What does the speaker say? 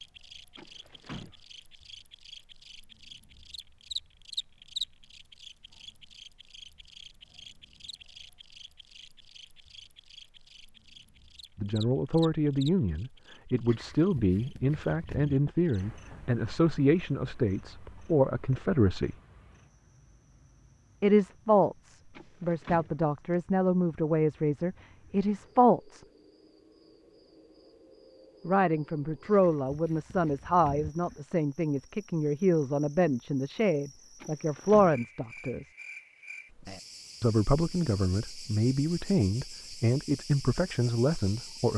The general authority of the Union, it would still be, in fact and in theory, an association of states or a confederacy. It is false, burst out the doctor as Nello moved away his razor. It is false. Riding from Petrola when the sun is high is not the same thing as kicking your heels on a bench in the shade, like your Florence doctors. The Republican government may be retained and its imperfections lessened or